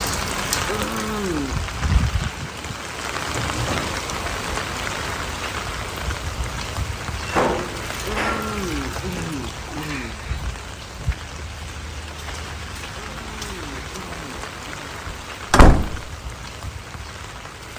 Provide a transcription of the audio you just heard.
(no speech)